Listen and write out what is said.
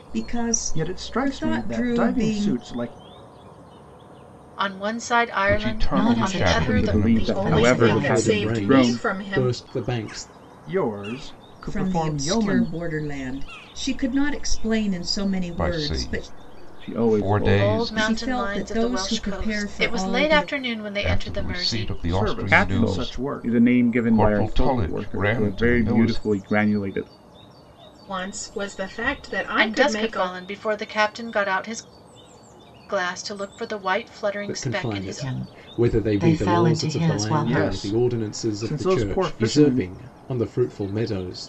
Because yet it strikes me that diving suits like... On one side Ireland, on the other the only thing that saved me from him goes to the banks. Yours could from perform the obscure borderland. She could not explain in so many words, but she always 4 days. Old mountain lines of the Welsh coast. It was late afternoon when they entered the Mersey. Captain such work is a name given by our social worker who are very beautifully granulated. Once was the fact that I could make fallen before the captain got out his glass to look for the white fluttering speck in his own. Whether they be the laws of the land or the ordinances of the church usurping on the fruitful meadows